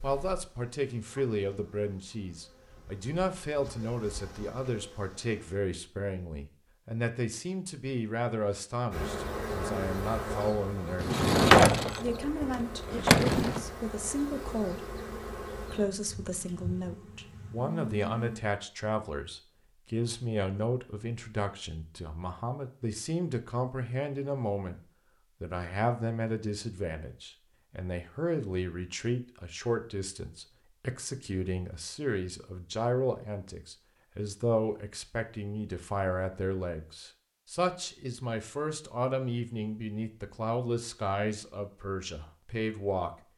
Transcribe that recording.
While thus partaking freely of the bread and cheese, I do not fail to notice that the others partake very sparingly, and that they seem to be rather astonished, as I am not following their example. The accompaniment, which opens with a single chord, closes with a single note. One of the unattached travelers gives me a note of introduction to Muhammad. They seem to comprehend in a moment that I have them at a disadvantage, and they hurriedly retreat a short distance, executing a series of gyral antics as though expecting me to fire at their legs. Such is my first autumn evening beneath the cloudless skies of Persia. Paved walk